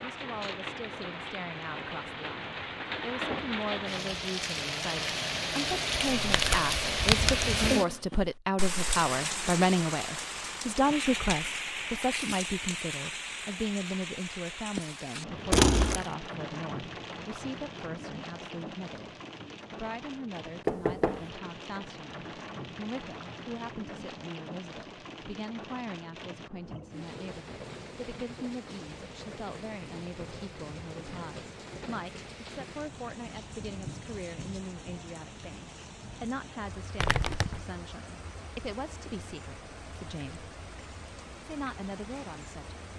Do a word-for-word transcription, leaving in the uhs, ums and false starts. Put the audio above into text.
Mister Waller was still sitting staring out across the aisle. There was something more than a little gruesome and exciting. Unfortunately, asked, Elizabeth was forced to put it out of her power by running away. His daughter's request, if such it might be considered, of being admitted into her family again before she set off for the north, received at first an absolute negative. The bride and her mother could neither of them talk fast enough, and Wickham, who happened to sit near Elizabeth, began inquiring after his acquaintance in that neighborhood. With a good deal of ease, she felt very unable to equal in her replies. Mike, except for a fortnight at the beginning of his career in the new Asiatic bank, had not had to stand used to sunshine. If it was to be secret, said Jane, say not another word on the subject.